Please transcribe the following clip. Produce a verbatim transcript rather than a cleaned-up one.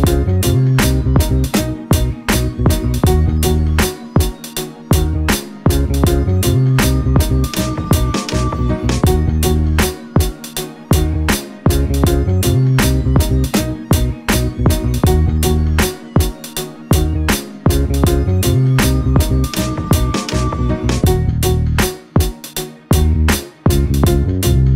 (no speech)